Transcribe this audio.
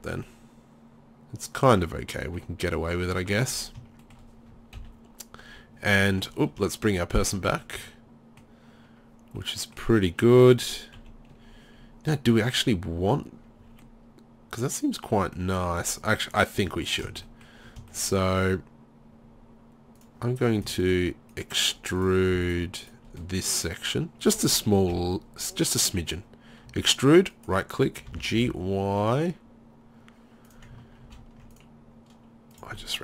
then. It's kind of okay. We can get away with it, I guess. And, let's bring our person back. Which is pretty good. Now, do we actually want... Because that seems quite nice. Actually, I think we should. So, I'm going to extrude this section. Just a smidgen. Extrude, right click, GY. I just